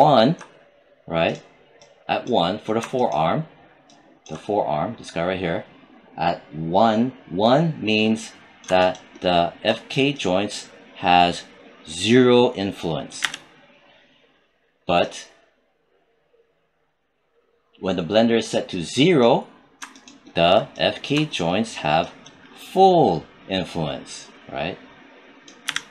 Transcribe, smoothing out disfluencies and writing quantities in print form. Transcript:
1, right? At 1 for the forearm. The forearm, this guy right here. At 1, 1 means that the FK joints has 0 influence. But when the blender is set to 0, the FK joints have full influence, right?